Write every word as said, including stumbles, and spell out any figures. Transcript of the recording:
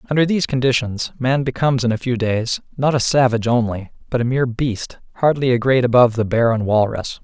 Under these conditions, man becomes in a few days not a savage only, but a mere beast, hardly a grade above the bear and walrus.